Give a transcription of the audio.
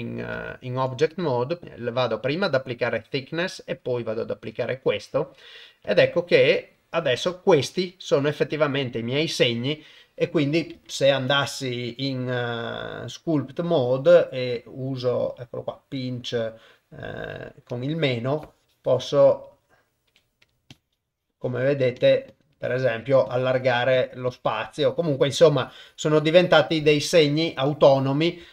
in Object Mode, vado prima ad applicare Thickness e poi vado ad applicare questo, ed ecco che adesso questi sono effettivamente i miei segni, e quindi se andassi in Sculpt Mode e uso, eccolo qua, Pinch con il meno, posso, come vedete, per esempio allargare lo spazio. Comunque insomma sono diventati dei segni autonomi